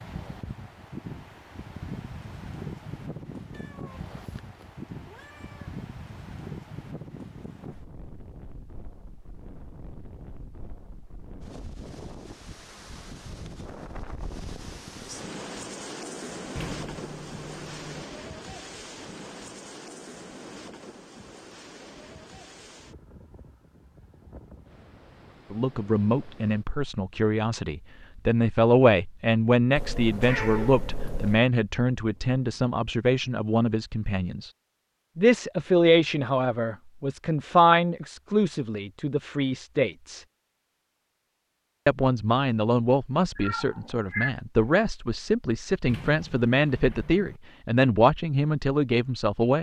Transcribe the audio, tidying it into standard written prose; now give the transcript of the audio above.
Look of remote and impersonal curiosity. Then they fell away, and when next the adventurer looked, the man had turned to attend to some observation of one of his companions. This affiliation, however, was confined exclusively to the Free States. Up one's mind, the lone wolf must be a certain sort of man. The rest was simply sifting France for the man to fit the theory, and then watching him until he gave himself away.